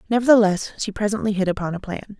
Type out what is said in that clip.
Nevertheless, she presently hit upon a plan.